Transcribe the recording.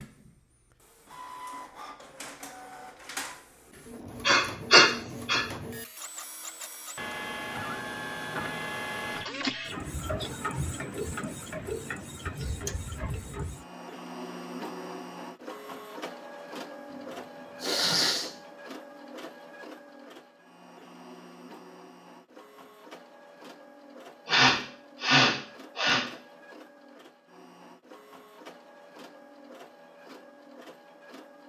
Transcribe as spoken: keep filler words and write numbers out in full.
(no speech)